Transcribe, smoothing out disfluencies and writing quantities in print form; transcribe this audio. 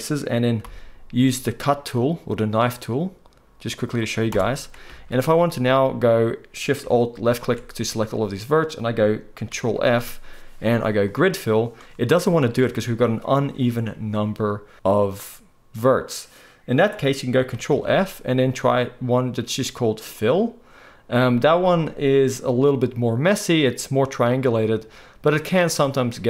and then use the cut tool or the knife tool just quickly to show you guys. And if I want to now go Shift Alt left click to select all of these verts, and I go Control F and I go grid fill, it doesn't want to do it because we've got an uneven number of verts. In that case, you can go Control F and then try one that's just called fill. That one is a little bit more messy, it's more triangulated, but it can sometimes get